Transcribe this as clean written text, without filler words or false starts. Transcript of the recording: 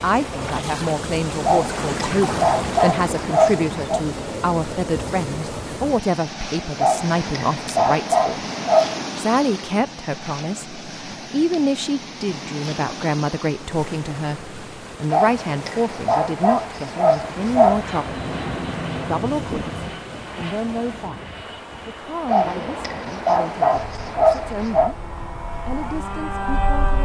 I think I have more claim to a horse called Toby than has a contributor to Our Feathered Friend, or whatever paper the sniping officer writes for. Sally kept her promise, even if she did dream about Grandmother Great talking to her, and the right-hand forefinger did not get her any more trouble. Double or quits, and then no back. The car by this time sits only, and a distance equal to